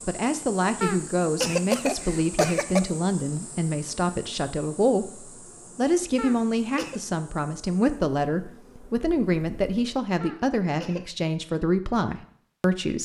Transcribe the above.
But as the lackey who goes may make us believe he has been to London, and may stop at Châtellerault, let us give him only half the sum promised him with the letter, with an agreement that he shall have the other half in exchange for the reply. Virtues.